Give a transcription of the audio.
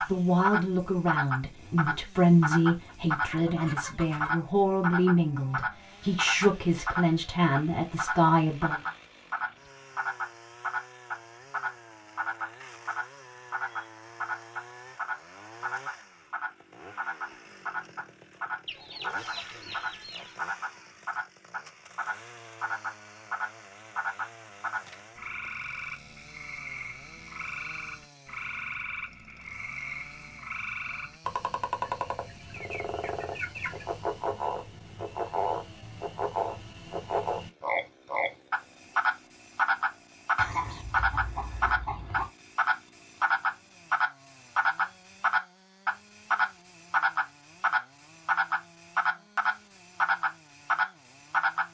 The wild look around, in which frenzy, hatred, and despair were horribly mingled. He shook his clenched hand at the sky above.